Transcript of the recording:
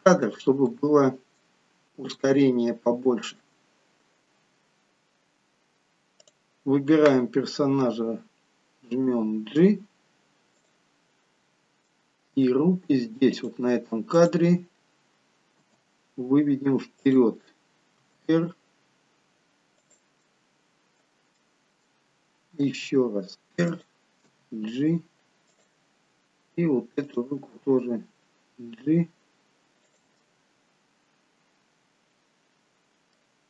шагах, чтобы было ускорение побольше. Выбираем персонажа, жмем G. И руки здесь, вот на этом кадре, выведем вперед. R. Еще раз R, G. И вот эту руку тоже G.